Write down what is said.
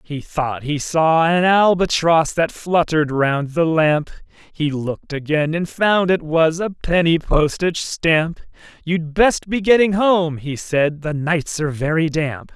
He thought he saw an albatross that fluttered round the lamp. He looked again and found it was a penny postage stamp. "You'd best be getting home," he said, "the nights are very damp."